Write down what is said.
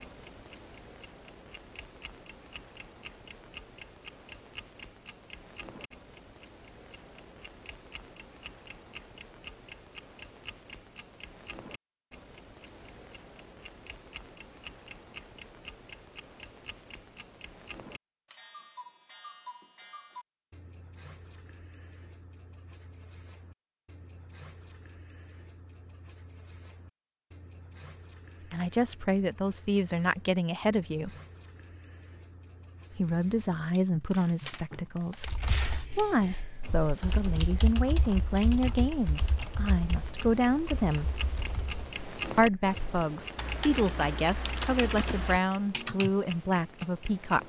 And I just pray that those thieves are not getting ahead of you. He rubbed his eyes and put on his spectacles. Why? Those are the ladies in waiting playing their games. I must go down to them. Hardback bugs, beetles I guess, colored like the brown, blue, and black of a peacock